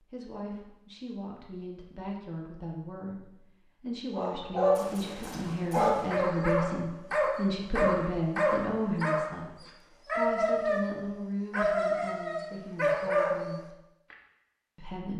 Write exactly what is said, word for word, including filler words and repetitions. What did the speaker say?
His wife, she walked me into the backyard without a word. Then she washed me, and she took my hair out of the basin. Then she put me to bed, and oh, how I slept. How I slept in that little room, and thinking of heaven.